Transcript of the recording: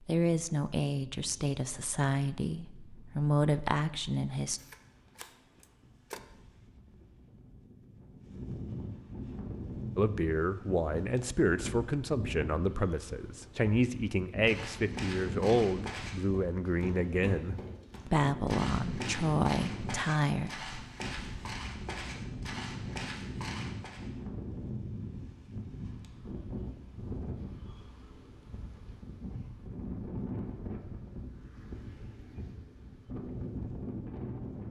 There is no age or state of society or mode of action in history. Of beer, wine, and spirits for consumption on the premises. Chinese eating eggs 50 years old, blue and green again. Babylon, Troy, Tyre.